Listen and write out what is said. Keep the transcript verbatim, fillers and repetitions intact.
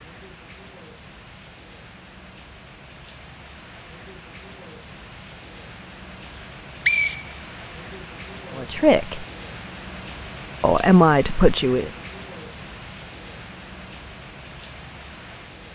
Or trick? Or am I to put you in?